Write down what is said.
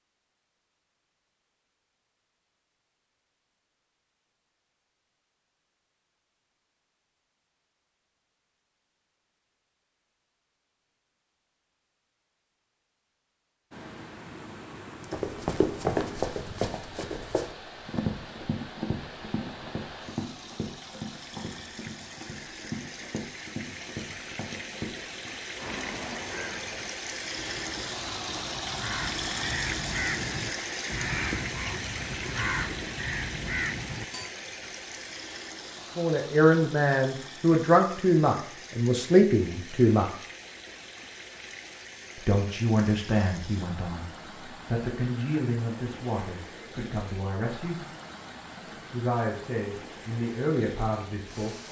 Called it Aaron's man who had drunk too much and was sleeping too much. "Don't you understand," he went on, "that the congealing of this water could come to our rescue?" Uriah said in the earlier part of this book